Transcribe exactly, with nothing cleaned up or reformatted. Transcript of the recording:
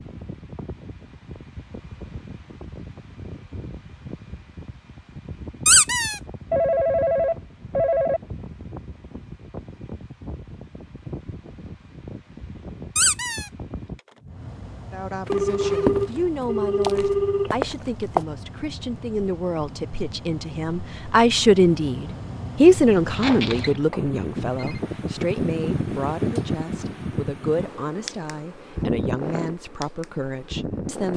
Opposition. Do you know, my lord, I should think it the most Christian thing in the world to pitch into him. I should indeed. He's an uncommonly good-looking young fellow, straight-made, broad in the chest, with a good, honest eye, and a young man's proper courage. Then